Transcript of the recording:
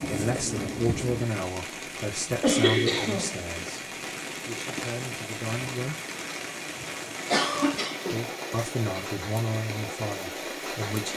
In less than a quarter of an hour, her steps sounded on the stairs. Did she turn into the dining room? Buff the night with one eye on the fire, in which